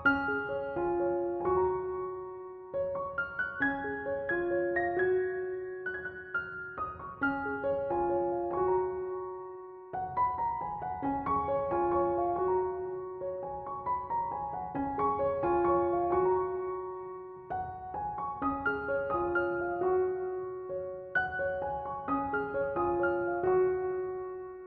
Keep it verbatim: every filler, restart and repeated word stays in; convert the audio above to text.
(no speech)